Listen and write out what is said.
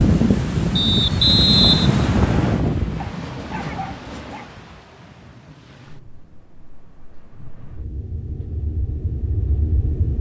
(no speech)